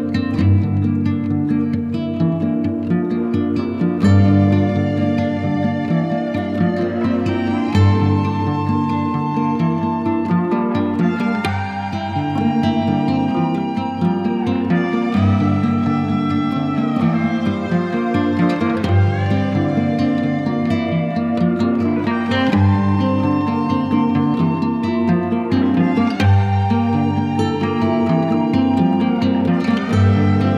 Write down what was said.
(no speech)